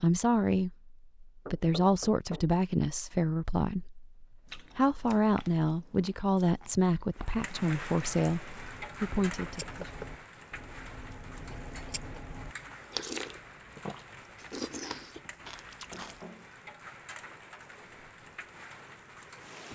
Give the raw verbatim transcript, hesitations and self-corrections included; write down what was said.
"I'm sorry, but there's all sorts of tobacconists," Farrah replied. "How far out now would you call that smack with the patch on for sale?" He pointed to the...